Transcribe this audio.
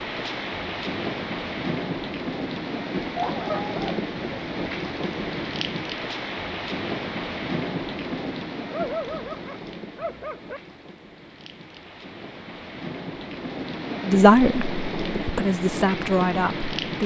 Desire. Press the sap to right up.